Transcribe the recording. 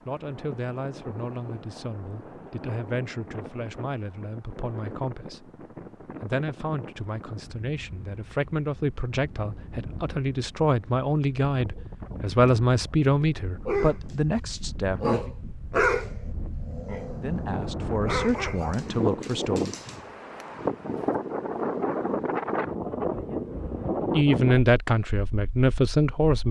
Not until their lights were no longer discernible did I venture to flash my little lamp upon my compass. And then I found, to my consternation, that a fragment of the projectile had utterly destroyed my only guide, as well as my speedometer. But the next step then asked for a search warrant to look for stolen. Even in that country of magnificent horsemen,